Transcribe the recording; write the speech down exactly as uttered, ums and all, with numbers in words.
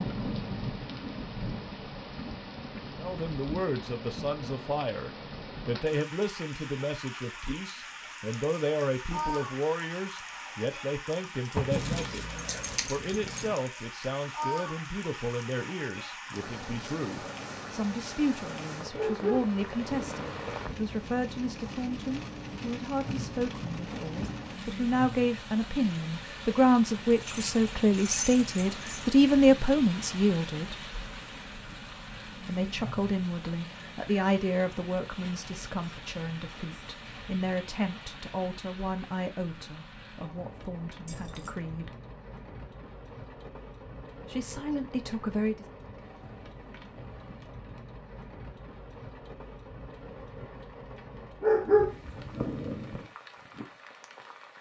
Tell them the words of the sons of fire, that they have listened to the message of peace, and though they are a people of warriors, yet they thank him for that message. For in itself it sounds good and beautiful in their ears, if it be true. Some dispute arose, which was warmly contested. It was referred to Mister Thornton, who had hardly spoken before, but who now gave an opinion, the grounds of which were so clearly stated that even the opponents yielded. And they chuckled inwardly at the idea of the workmen's discomfiture and defeat in their attempt to alter one iota of what Thornton had decreed. She silently took a very